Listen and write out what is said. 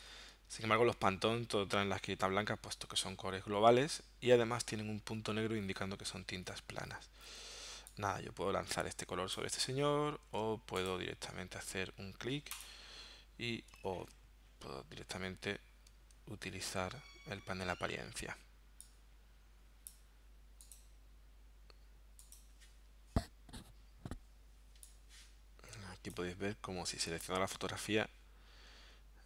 Sin embargo, los Pantone traen la escrita blanca puesto que son colores globales y además tienen un punto negro indicando que son tintas planas. Nada, yo puedo lanzar este color sobre este señor o puedo directamente hacer un clic o puedo directamente utilizar el panel apariencia. Aquí podéis ver como si selecciono la fotografía